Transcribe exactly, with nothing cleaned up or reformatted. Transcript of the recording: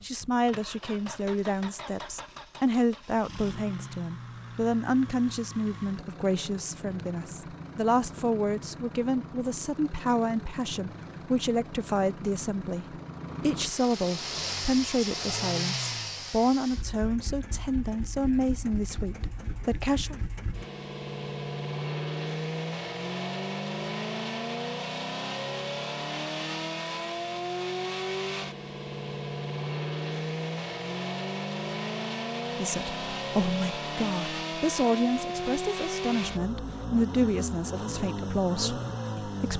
She smiled as she came slowly down the steps and held out both hands to him, with an unconscious movement of gracious friendliness. The last four words were given with a sudden power and passion which electrified the assembly. Each syllable penetrated the silence, borne on a tone so tender and so amazingly sweet, that casual he said, "Oh my God!" This audience expressed its astonishment in the dubiousness of his faint applause.